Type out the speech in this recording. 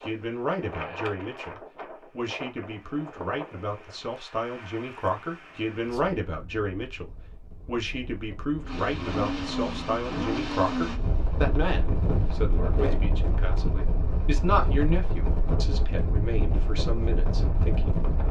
She had been right about Jerry Mitchell. Was she to be proved right about the self-styled Jimmy Crocker? She had been right about Jerry Mitchell. Was she to be proved right about the self-styled Jimmy Crocker? "That man," said Lord Wisbeach impassively, "is not your nephew." Mrs. Pett remained for some minutes thinking.